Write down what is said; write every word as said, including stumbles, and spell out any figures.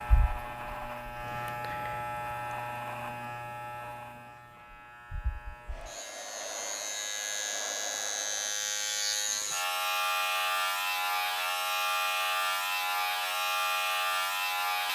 (no speech)